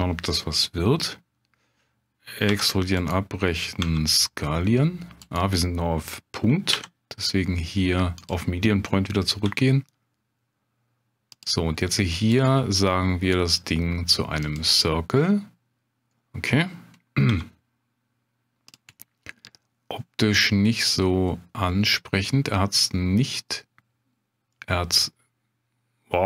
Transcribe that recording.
Schauen, ob das was wird. Extrudieren, abbrechen, skalieren. Wir sind noch auf Punkt. Deswegen hier auf Median Point wieder zurückgehen. So, und jetzt hier sagen wir das Ding zu einem Circle. Okay. Optisch nicht so ansprechend. Er hat es nicht. Wow,